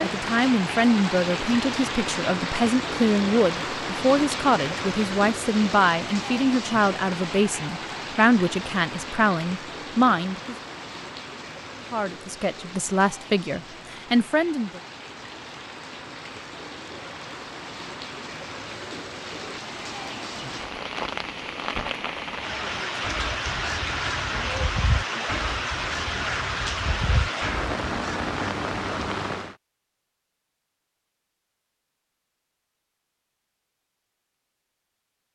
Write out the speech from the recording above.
at the time when Frendenberger painted his picture of the peasant clearing wood before his cottage with his wife sitting by and feeding her child out of a basin, round which a cat is prowling, mind hard at the sketch of this last figure, and Frendenberger